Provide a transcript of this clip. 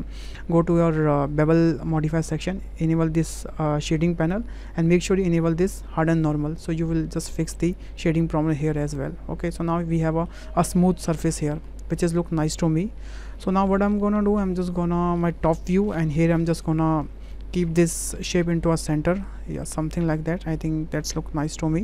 go to your bevel modifier section, enable this shading panel, and make sure you enable this harden normal, so you will just fix the shading problem here as well. Okay, so now we have a smooth surface here, which is look nice to me. So now what I'm gonna do, I'm just gonna my top view, and here I'm just gonna keep this shape into a center, yeah, something like that. I think that's look nice to me.